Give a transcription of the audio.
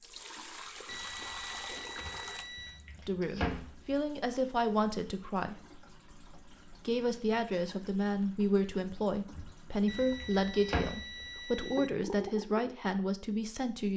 the room, feeling as if I wanted to cry. Gave us the address of the man we were to employ, Pennifer, Ludgate Hill, with orders that his right hand was to be sent to